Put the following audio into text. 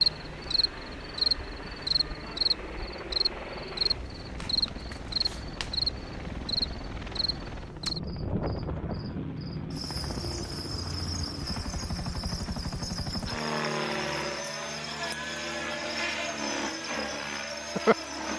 (no speech)